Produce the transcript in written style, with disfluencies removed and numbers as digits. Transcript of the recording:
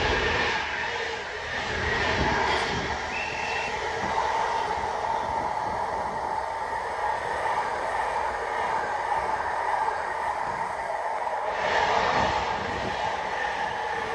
(no speech)